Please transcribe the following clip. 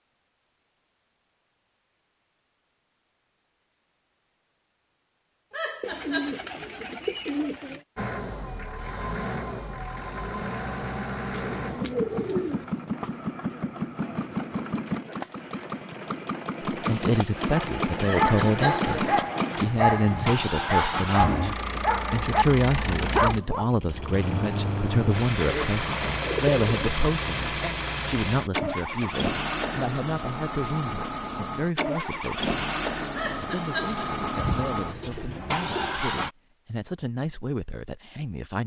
It is expected that they will total adulterers. He had an insatiable thirst for knowledge, and her curiosity extended to all of those great inventions which are the wonder of Christendom. Layla had deposed to me. She would not listen to refusal, and I had not the heart to wound her, but very forcibly. Then the great thing was that Layla was so confounded pretty, and had such a nice way with her that hang me if I